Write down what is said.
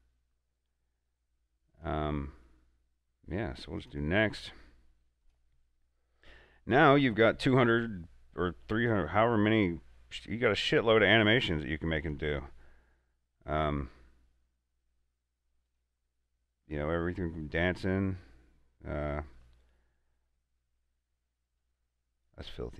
Yeah, so we'll just do next. Now you've got 200 or 300, however many, you got a shitload of animations that you can make them do. You know, everything from dancing. That's filthy.